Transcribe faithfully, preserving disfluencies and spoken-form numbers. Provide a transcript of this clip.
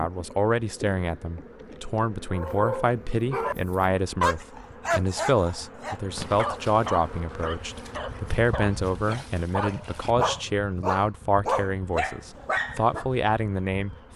crowd was already staring at them, torn between horrified pity and riotous mirth. And as Phyllis, with her svelte jaw-dropping, approached, the pair bent over and emitted a college cheer in loud, far-carrying voices, thoughtfully adding the name